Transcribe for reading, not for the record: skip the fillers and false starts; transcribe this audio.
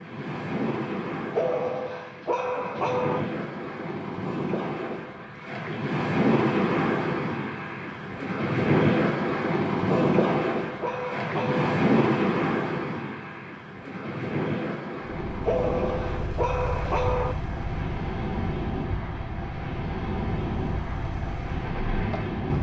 (no speech)